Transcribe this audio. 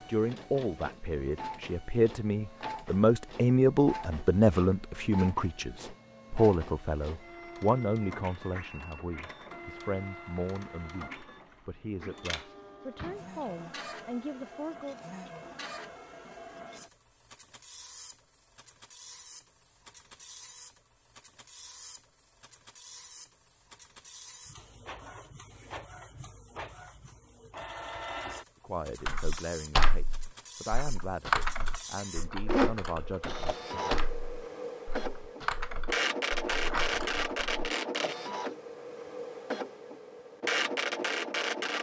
During all that period, she appeared to me the most amiable and benevolent of human creatures. Poor little fellow, one only consolation have we. His friends mourn and weep, but he is at rest. Return home and give the 4 gold pieces. Acquired in so glaring a case, but I am glad of it, and indeed none of our judges.